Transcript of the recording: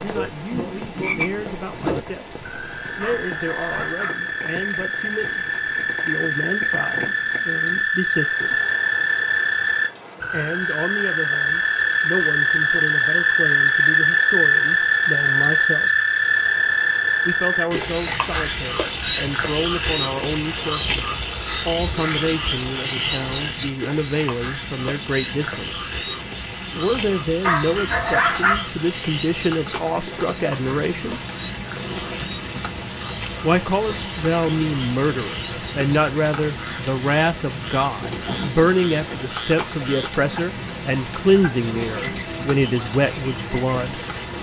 Do not you leave snares about my steps. Snares there are already, and but too many. The old man sighed and desisted. And on the other hand, no one can put in a better claim to be the historian than myself. We felt ourselves solitary and thrown upon our own resources, all combination of the towns being unavailing from their great distance. Were there then no exception to this condition of awestruck admiration? Why callest thou me murderer, and not rather the wrath of God, burning after the steps of the oppressor, and cleansing the earth when it is wet with blood?